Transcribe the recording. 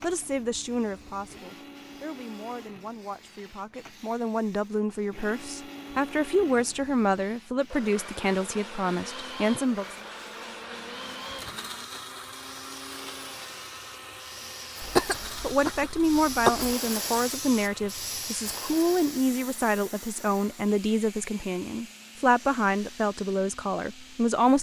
Let us save the schooner if possible. There will be more than one watch for your pocket, more than one doubloon for your purse. After a few words to her mother, Philip produced the candles he had promised, and some books. But what affected me more violently than the horrors of the narrative was his cool and easy recital of his own and the deeds of his companion. Flap behind fell to below his collar, and was almost